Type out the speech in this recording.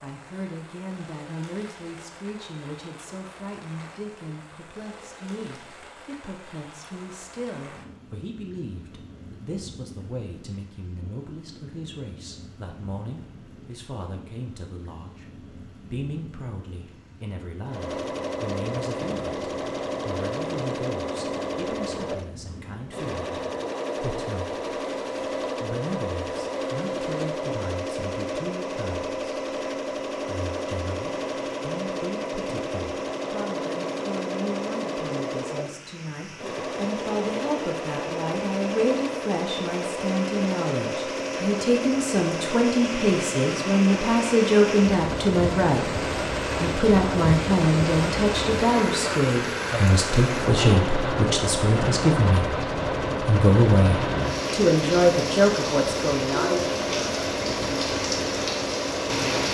I heard again that unearthly screeching which had so frightened Dick and perplexed me. It perplexed me still. For he believed that this was the way to make him the noblest of his race. That morning, his father came to the lodge, beaming proudly. In every land, the name is a favorite. Wherever he goes, he brings happiness and kind feeling. But no, benevolence not truly divides into two kinds. One general and one particular. Father, you light my business tonight, and by the help of that light I will refresh my scanty knowledge. I had taken some 20 paces when the passage opened up to my right. I put out my hand and touched a balustrade. I must take the shape which the spirit has given me, and go away. To enjoy the joke of what's going on.